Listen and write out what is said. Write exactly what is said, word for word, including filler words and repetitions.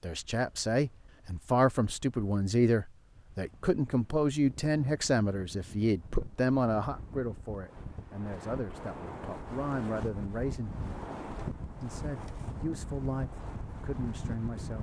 There's chaps, eh? And far from stupid ones either, that couldn't compose you ten hexameters if you'd put them on a hot griddle for it. And there's others that will talk rhyme rather than raisin. Instead, useful life. Couldn't restrain myself.